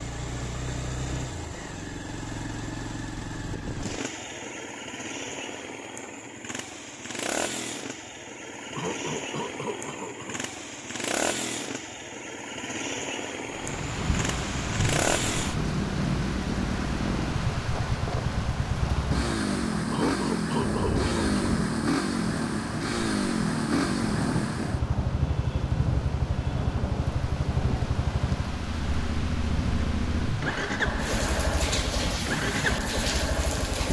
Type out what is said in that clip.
(no speech)